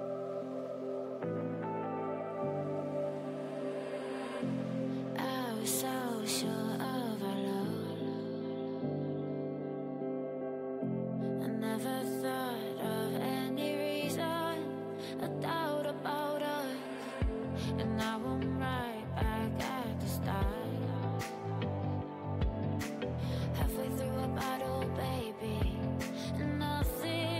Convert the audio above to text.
Halfway through a bottle, baby, nothing